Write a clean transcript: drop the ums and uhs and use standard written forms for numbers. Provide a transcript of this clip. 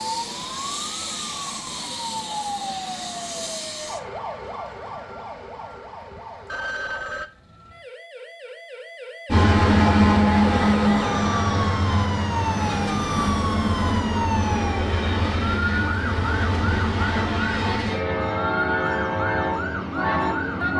(no speech)